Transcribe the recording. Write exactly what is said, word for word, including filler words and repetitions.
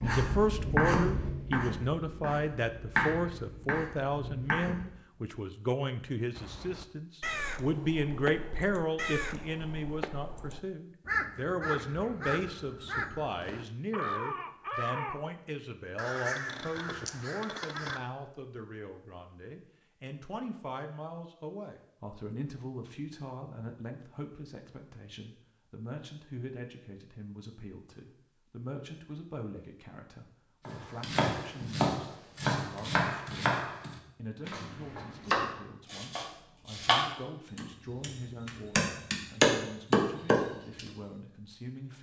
The first order, he was notified that the force of four thousand men, which was going to his assistance, would be in great peril if the enemy was not pursued. There was no base of supplies nearer than Point Isabel on the coast north of the mouth of the Rio Grande and twenty-five miles away. After an interval of futile and at length hopeless expectation, the merchant who had educated him was appealed to. The merchant was a bow-legged character, with a flat Egyptian nose and a large mouth. In a dozen Clausen's fishing fields once, I found a goldfinch drawing his own water and doing as much of it as if he were in a consuming